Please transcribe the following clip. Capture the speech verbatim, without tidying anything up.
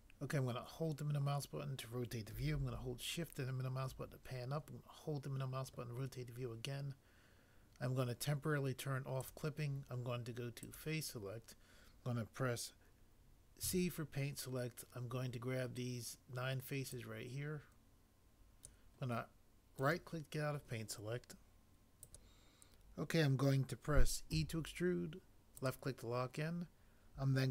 Okay, I'm going to hold the middle mouse button to rotate the view. I'm going to hold shift and the middle mouse button to pan up. I'm going to hold the middle mouse button to rotate the view again. I'm going to temporarily turn off clipping. I'm going to go to face select. I'm going to press C for paint select. I'm going to grab these nine faces right here. I'm going to right click, get out of paint select. Okay, I'm going to press E to extrude, left click to lock in. I'm then